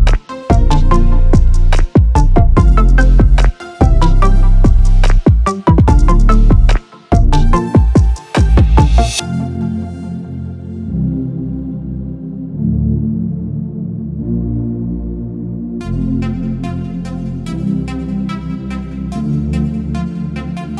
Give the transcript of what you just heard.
(no speech)